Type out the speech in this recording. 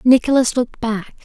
Nicholas looked back.